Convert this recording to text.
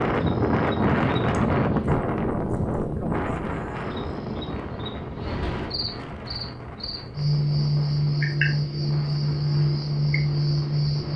(no speech)